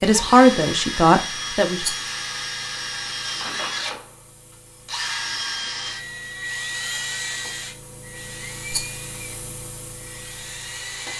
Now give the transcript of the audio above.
It is hard, though, she thought, that we...